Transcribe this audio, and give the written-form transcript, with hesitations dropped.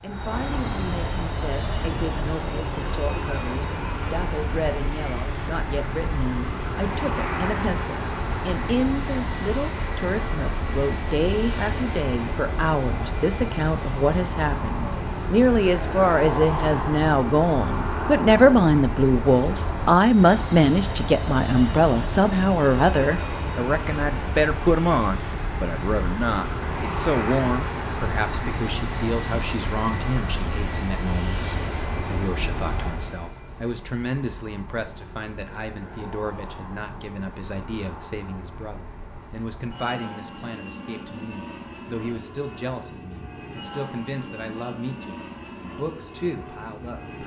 And finding on Nathan's desk a big notebook with soft covers, dappled red and yellow, not yet written in, I took it and a pencil, and in the little turret nook wrote day after day for hours this account of what has happened, nearly as far as it has now gone. But never mind the blue wolf. I must manage to get my umbrella somehow or other. I reckon I'd better put 'em on, but I'd rather not. It's so warm. Perhaps because she feels how she's wronged him, she hates him at moments. Alyosha thought to himself. I was tremendously impressed to find that Ivan Fyodorovich had not given up his idea of saving his brother, and was confiding this plan of escape to me, though he was still jealous of me, and still convinced that I love me too. Books, too, piled up.